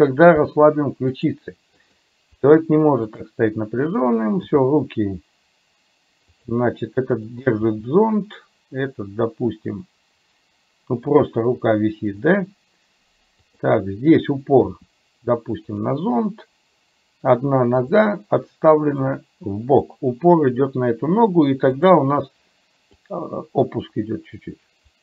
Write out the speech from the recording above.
когда расслабим ключицы. Человек не может так стоять напряженным. Все, руки. Значит, этот держит зонт. Этот, допустим, ну просто рука висит, да? Так, здесь упор, допустим, на зонт. Одна нога отставлена в бок. Упор идет на эту ногу, и тогда у нас опуск идет чуть-чуть.